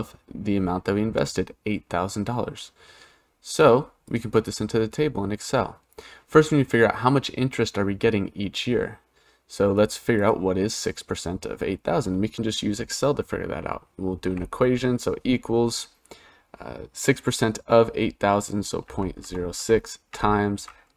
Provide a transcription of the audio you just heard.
the amount that we invested, $8,000. So we can put this into the table in Excel. First, we need to figure out how much interest are we getting each year. So let's figure out what is 6% of 8,000. We can just use Excel to figure that out. We'll do an equation, so equals 6% of 8,000, so 0.06 times